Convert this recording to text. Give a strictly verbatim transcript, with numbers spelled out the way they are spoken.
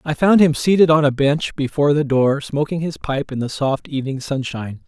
I found him seated on a bench before the door, smoking his pipe in the soft evening sunshine.